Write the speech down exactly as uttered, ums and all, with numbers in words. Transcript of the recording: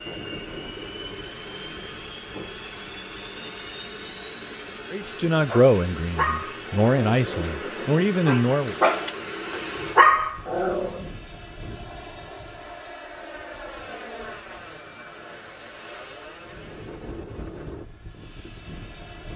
Grapes do not grow in Greenland, nor in Iceland, nor even in Norway.